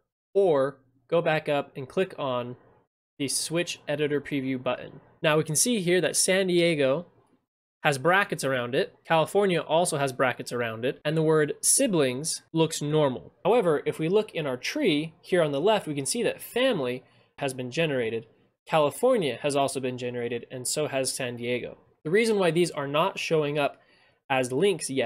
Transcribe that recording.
or go back up and click on the Switch Editor Preview button. Now we can see here that San Diego has brackets around it, California also has brackets around it, and the word siblings looks normal. However, if we look in our tree here on the left, we can see that family has been generated, California has also been generated, and so has San Diego. The reason why these are not showing up as links yet